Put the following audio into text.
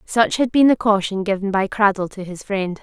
Such had been the caution given by Cradle to his friend.